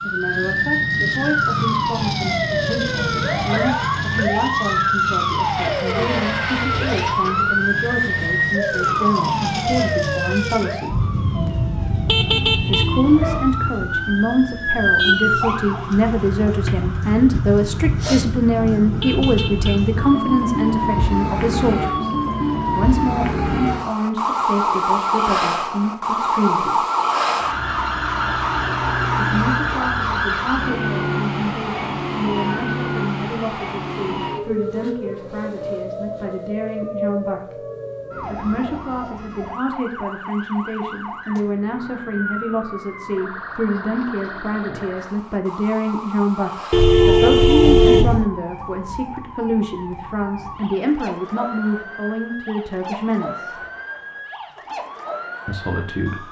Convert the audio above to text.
Befolk och finns bakom ett bush establishment of the Likewise controlled the estate including explicit orders granted on the majority vote from the States General and supported its foreign policy. His coolness and courage in moments of peril and difficulty never deserted him, and, though a strict disciplinarian, he always retained the confidence and affection of his soldiers. Once more, the Prince of Orange had saved the Dutch Republic from extremity. His native forces had been partly engaged in the invasion, and they were now suffering heavy losses at sea through the Dunkirk privateers led by the daring Jean Bart. The commercial classes had been hard hit by the French invasion, and they were now suffering heavy losses at sea through the Dunkirk privateers led by the daring Jean Bart. But both he and Brandenburg were in secret collusion with France, and the Emperor would not move owing to the Turkish menace. Solitude.